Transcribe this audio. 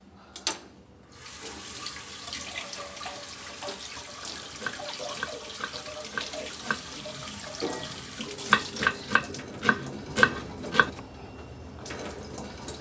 (no speech)